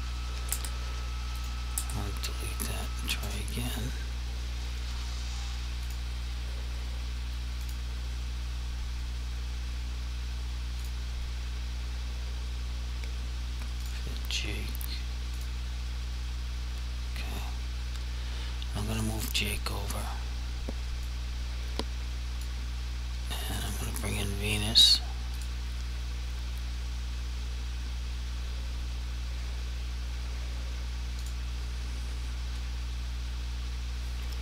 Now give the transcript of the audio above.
I'll delete that and try again. Jake. Okay. I'm going to move Jake over. And I'm going to bring in Venus.